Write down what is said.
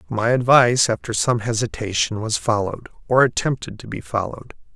My advice, after some hesitation, was followed, or attempted to be followed.